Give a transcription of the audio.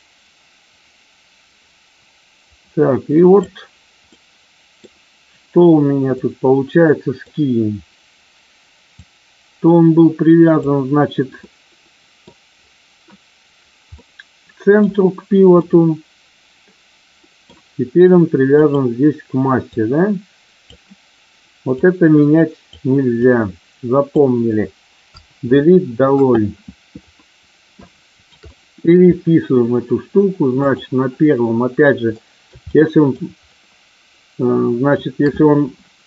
Так, и вот что у меня тут получается с кием. То он был привязан, значит, к центру, к пивоту. Теперь он привязан здесь к массе, да? Вот это менять нельзя. Запомнили. Delete долой. Переписываем эту штуку. Значит, на первом, опять же, если он, значит, если он